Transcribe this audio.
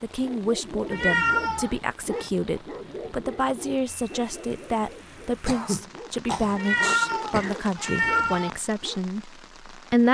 The king wished both of them to be executed, but the vizier suggested that the prince should be banished from the country. One exception, and that